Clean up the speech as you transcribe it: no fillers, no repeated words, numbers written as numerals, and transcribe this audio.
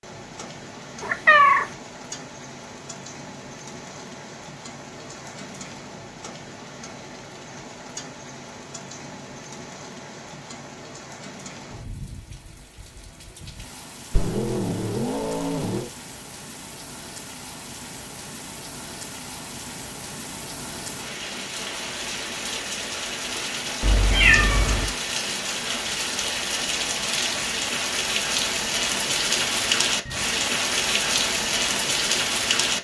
(no speech)